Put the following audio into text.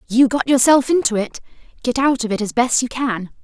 You got yourself into it. Get out of it as best you can.